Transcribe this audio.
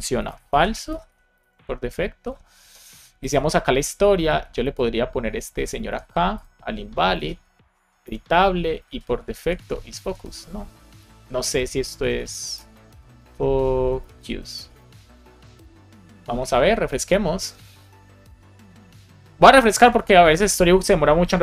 selecciona falso por defecto. Y si vamos acá a la historia, yo le podría poner este señor acá, al invalid, editable y por defecto is focus, ¿no? No sé si esto es focus. Vamos a ver, refresquemos. Voy a refrescar porque a veces Storybook se demora mucho en